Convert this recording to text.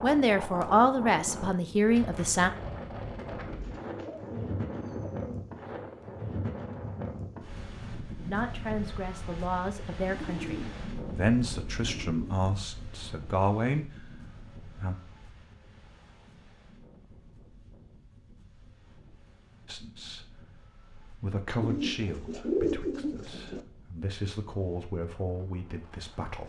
When therefore all the rest upon the hearing of the sound not transgress the laws of their country. Then Sir Tristram asked Sir Gawain, with a covered shield betwixt us. And this is the cause wherefore we did this battle.